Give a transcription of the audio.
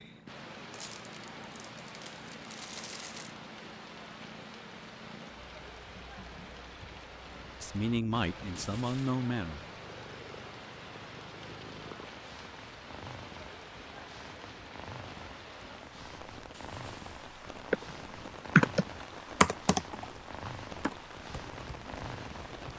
Meaning might in some unknown manner.